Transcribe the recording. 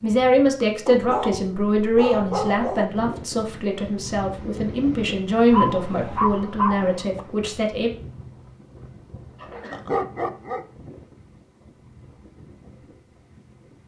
Miserrimus Dexter dropped his embroidery on his lap and laughed softly to himself with an impish enjoyment of my poor little narrative, which set